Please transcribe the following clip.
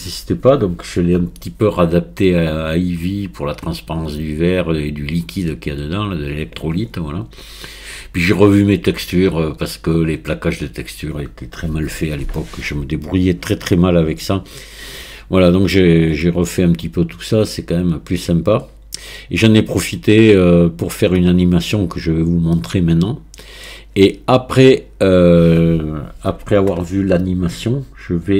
n'existe pas, donc je l'ai un petit peu adapté à Eevee pour la transparence du verre et du liquide qu'il y a dedans, là, de l'électrolyte, voilà. Puis j'ai revu mes textures parce que les plaquages de textures étaient très mal faits à l'époque, je me débrouillais très mal avec ça. Voilà, donc j'ai refait un petit peu tout ça, c'est quand même plus sympa. Et j'en ai profité pour faire une animation que je vais vous montrer maintenant. Et après avoir vu l'animation, je vais